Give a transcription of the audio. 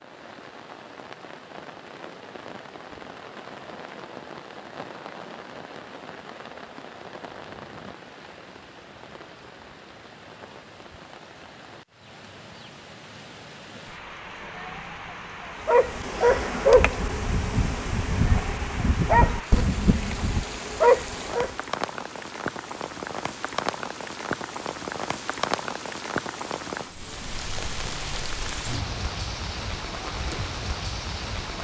(no speech)